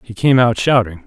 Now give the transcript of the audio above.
He came out shouting.